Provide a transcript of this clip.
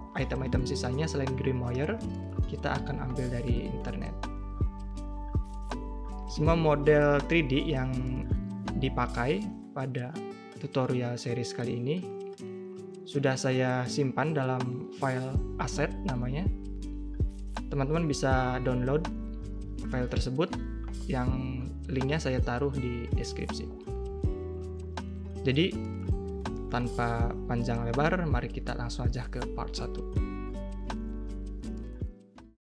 item-item sisanya selain Grimoire kita akan ambil dari internet. Semua model 3D yang dipakai pada tutorial series kali ini sudah saya simpan dalam file aset namanya. Teman-teman bisa download file tersebut yang linknya saya taruh di deskripsi. Jadi tanpa panjang lebar, mari kita langsung aja ke part 1.